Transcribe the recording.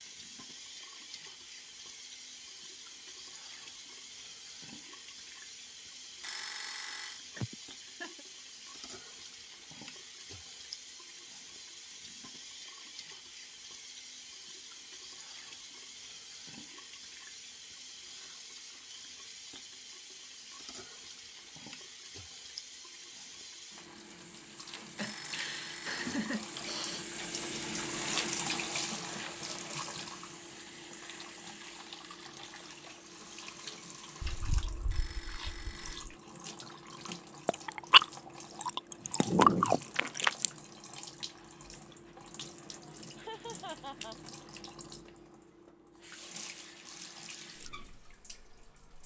(no speech)